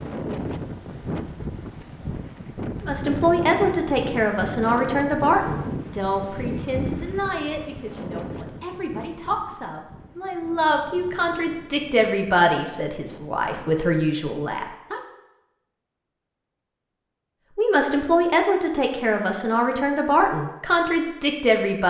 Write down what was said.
Must employ Edward to take care of us in our return to Barton. Don't pretend to deny it, because you know it's what everybody talks of. My love, you contradict everybody, said his wife, with her usual laugh. We must employ Edward to take care of us in our return to Barton. Contradict everybody.